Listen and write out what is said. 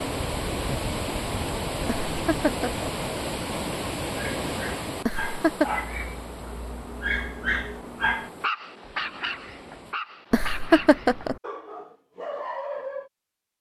(no speech)